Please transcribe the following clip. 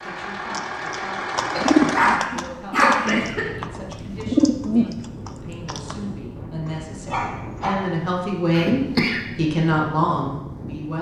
And in a healthy way, he cannot long